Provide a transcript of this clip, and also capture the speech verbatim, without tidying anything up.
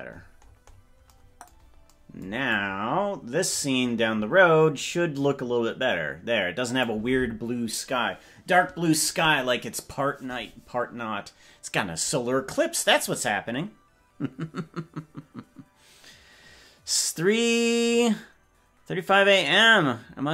better. Now, this scene down the road should look a little bit better. There, it doesn't have a weird blue sky. Dark blue sky like it's part night, part not. It's got a solar eclipse, that's what's happening. It's three thirty-five a m